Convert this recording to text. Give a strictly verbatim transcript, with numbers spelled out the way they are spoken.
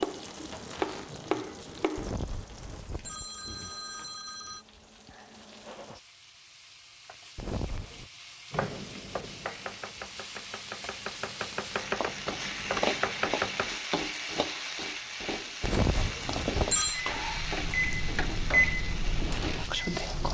Onko sun tehko?